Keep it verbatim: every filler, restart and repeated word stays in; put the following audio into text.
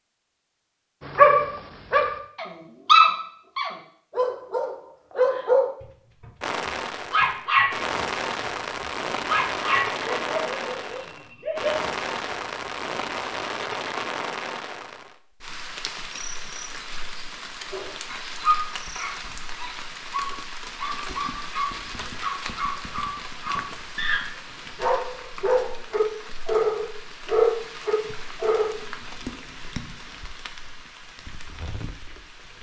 (no speech)